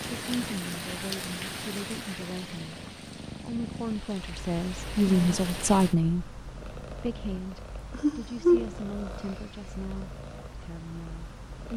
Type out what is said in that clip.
Only Corn Planter says, using his old side name. Big Hand, did you see us among the timber just now? Terrible now.